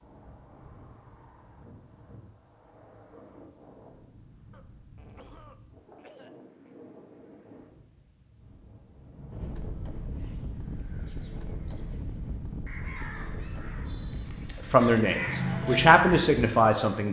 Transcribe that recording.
from their names, which happen to signify something